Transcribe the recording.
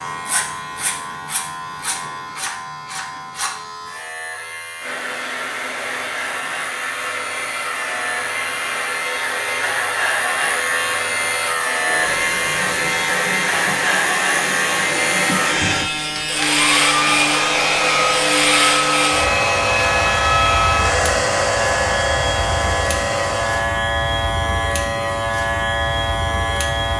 (no speech)